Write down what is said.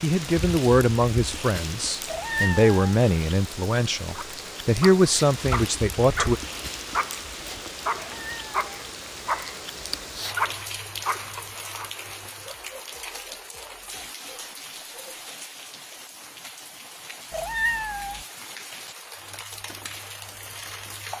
He had given the word among his friends, and they were many and influential, that here was something which they ought to...